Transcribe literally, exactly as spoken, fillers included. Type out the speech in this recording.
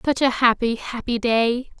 Such a happy, happy day.